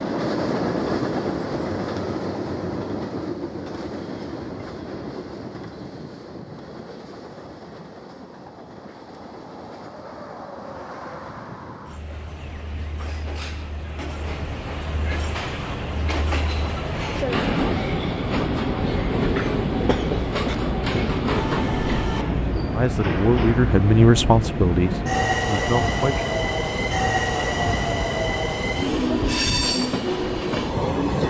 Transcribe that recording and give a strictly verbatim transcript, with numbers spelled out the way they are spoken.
Advised that a war leader had many responsibilities, he felt quite sure